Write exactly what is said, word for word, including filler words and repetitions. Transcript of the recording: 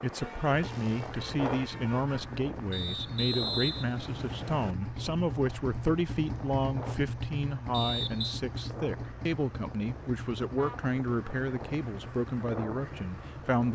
It surprised me to see these enormous gateways, made of great masses of stone, some of which were thirty feet long, fifteen high, and six thick. The cable company, which was at work trying to repair the cables broken by the eruption, found